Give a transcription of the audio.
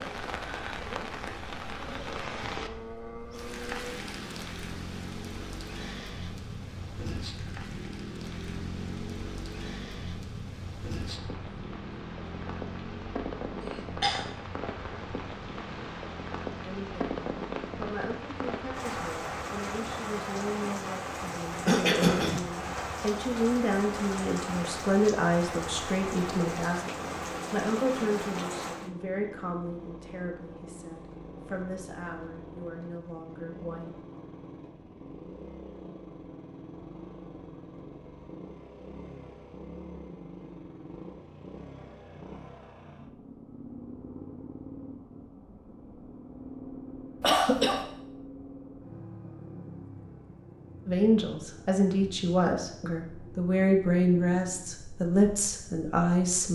And she leaned down to me, and her splendid eyes looked straight into my basket. My uncle turned to us, and very calmly and terribly he said, "From this hour you are no longer white." Of angels, as indeed she was, the weary brain rests, the lips and eyes